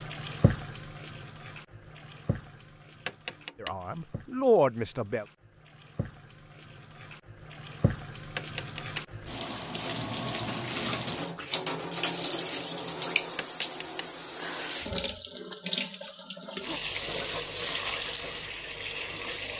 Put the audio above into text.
Your arm. Lord, Mr. Bell.